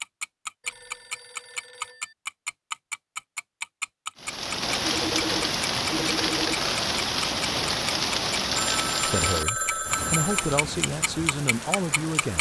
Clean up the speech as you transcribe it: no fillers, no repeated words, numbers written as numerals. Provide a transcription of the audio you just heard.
said Harry, and I hope that I'll see Aunt Susan and all of you again.